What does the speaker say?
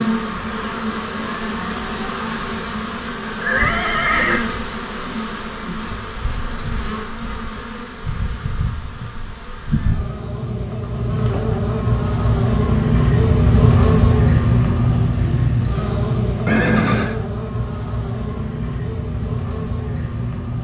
(no speech)